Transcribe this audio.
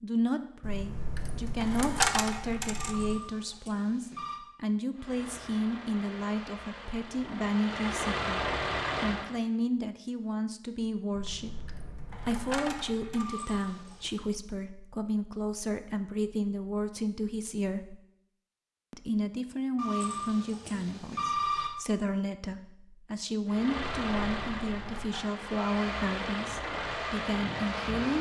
Do not pray. You cannot alter the Creator's plans, and you place Him in the light of a petty vanity seeker, and claiming that He wants to be worshipped. I followed you into town, she whispered, coming closer and breathing the words into his ear. In a different way from you cannibals, said Arletta, as she went to one of the artificial flower gardens, began inhaling